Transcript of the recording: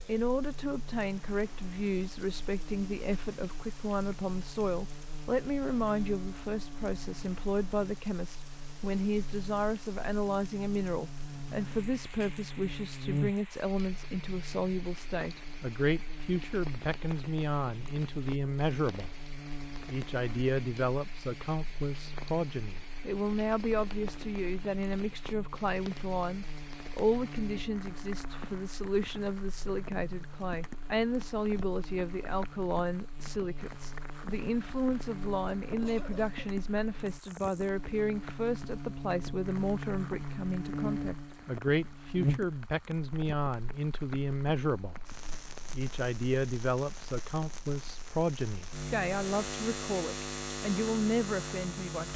In order to obtain correct views respecting the effect of quicklime upon the soil, let me remind you of the first process employed by the chemist when he is desirous of analyzing a mineral, and for this purpose wishes to bring its elements into a soluble state. A great future beckons me on into the immeasurable. Each idea develops a countless progeny. It will now be obvious to you that in a mixture of clay with lime, all the conditions exist for the solution of the silicated clay, and the solubility of the alkaline silicates. The influence of lime in their production is manifested by their appearing first at the place where the mortar and brick come into contact. A great future beckons me on into the immeasurable. Each idea develops a countless progeny. Gay, I love to recall it, and you will never offend me by